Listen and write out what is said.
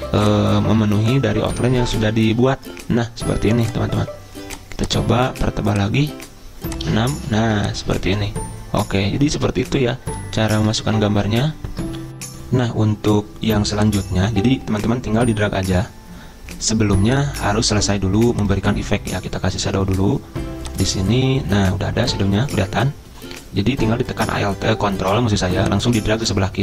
memenuhi dari outline yang sudah dibuat. Nah, seperti ini teman-teman. Kita coba pertebal lagi 6. Nah, seperti ini. Oke, jadi seperti itu ya cara memasukkan gambarnya. Nah, untuk yang selanjutnya, jadi teman-teman tinggal di drag aja. Sebelumnya harus selesai dulu memberikan efek ya. Kita kasih shadow dulu di sini. Nah, udah ada shadownya kelihatan. Jadi tinggal ditekan Alt Ctrl maksud saya, langsung di drag ke sebelah kiri.